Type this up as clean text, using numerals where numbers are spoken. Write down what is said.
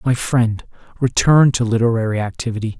My friend, return to literary activity